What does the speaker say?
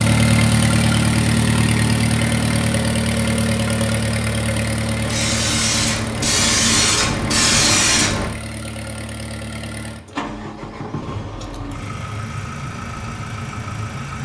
(no speech)